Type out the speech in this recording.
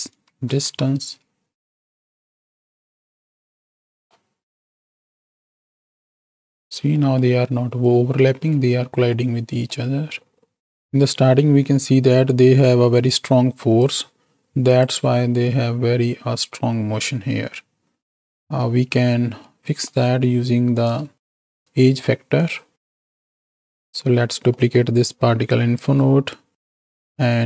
distance see, now they are not overlapping, they are colliding with each other. In the starting we can see that they have a very strong force, that's why they have very strong motion here. We can fix that using the age factor. So let's duplicate this particle info node and